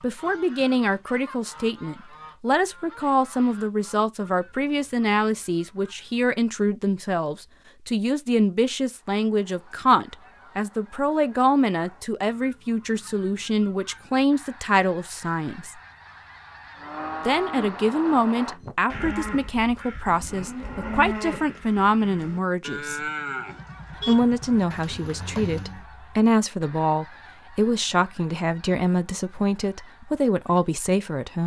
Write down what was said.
Before beginning our critical statement, let us recall some of the results of our previous analyses which here intrude themselves, to use the ambitious language of Kant as the prolegomena to every future solution which claims the title of science. Then, at a given moment, after this mechanical process, a quite different phenomenon emerges. I wanted to know how she was treated. And as for the ball, it was shocking to have dear Emma disappointed, but they would all be safer at home.